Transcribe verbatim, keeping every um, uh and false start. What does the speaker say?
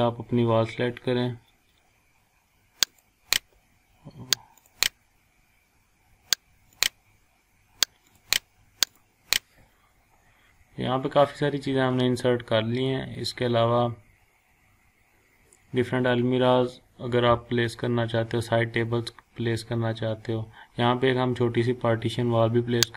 आप अपनी wall select करें, यहाँ पे काफ़ी सारी चीज़ें हमने इंसर्ट कर ली हैं। इसके अलावा डिफरेंट अलमीराज अगर आप प्लेस करना चाहते हो, साइड टेबल्स प्लेस करना चाहते हो, यहाँ पे एक हम छोटी सी पार्टीशन वॉल भी प्लेस